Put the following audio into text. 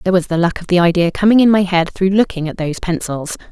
There was the luck of the idea coming in my head through looking at those pencils.